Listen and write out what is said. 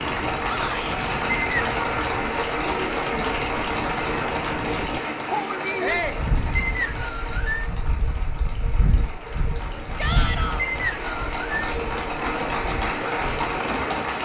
Got him!